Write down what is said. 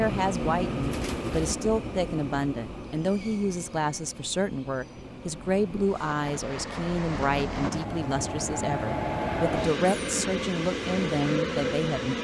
hair has whitened, but is still thick and abundant, and though he uses glasses for certain work, his gray-blue eyes are as keen and bright and deeply lustrous as ever, with a direct, searching look in them that they have